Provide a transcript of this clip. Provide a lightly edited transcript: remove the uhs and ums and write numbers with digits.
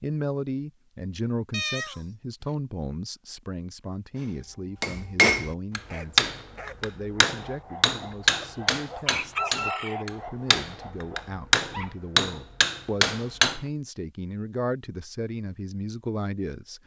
In melody and general conception, his tone poems sprang spontaneously from his glowing fancy, but they were subjected to the most severe tests before they were permitted to go out into the world. He was most painstaking in regard to the setting of his musical ideas.